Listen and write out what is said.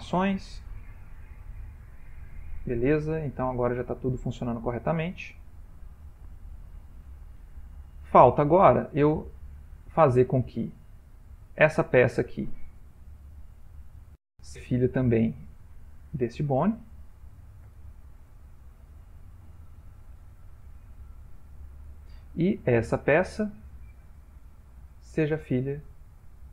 ações. Beleza, então agora já está tudo funcionando corretamente. Falta agora eu fazer com que essa peça aqui seja filha também deste bone. E essa peça seja filha